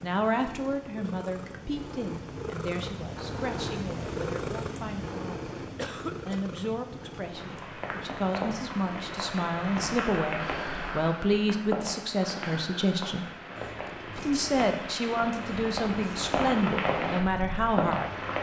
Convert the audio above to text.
An hour afterward her mother peeped in, and there she was, scratching away with her black fine paw and an absorbed expression which caused Mrs. March to smile and slip away, well pleased with the success of her suggestion. She often said she wanted to do something splendid, no matter how hard.